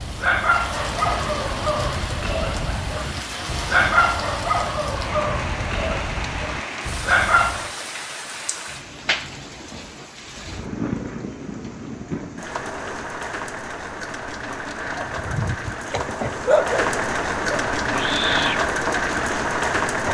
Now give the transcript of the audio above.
(no speech)